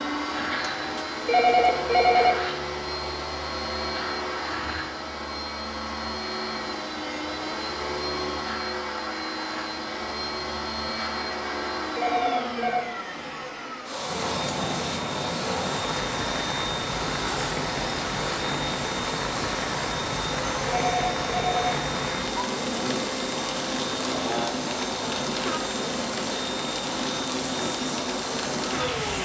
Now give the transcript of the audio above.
(no speech)